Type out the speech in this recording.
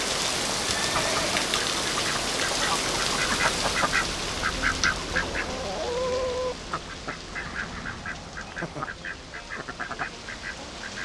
(no speech)